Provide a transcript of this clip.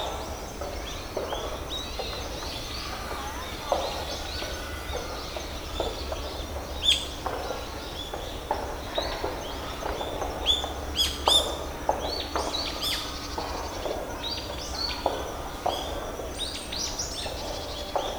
(no speech)